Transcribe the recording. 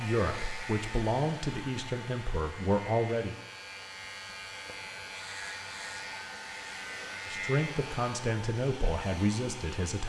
Europe, which belonged to the Eastern Emperor, were already. The strength of Constantinople had resisted his attack.